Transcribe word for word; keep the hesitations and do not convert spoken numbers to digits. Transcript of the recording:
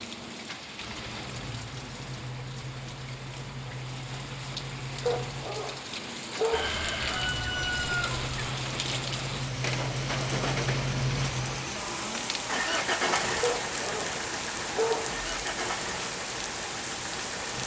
(no speech)